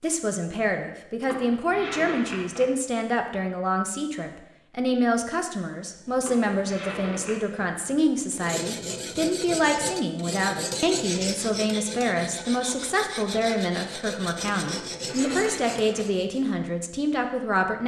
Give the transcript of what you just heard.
This was imperative, because the imported German cheese didn't stand up during a long sea trip, and Emil's customers, mostly members of the famous Liederkranz Singing Society, didn't feel like singing without it. Yankee made Sylvanus Ferris the most successful dairyman of Herkimer County. In the first decades of the 1800s, teamed up with Robert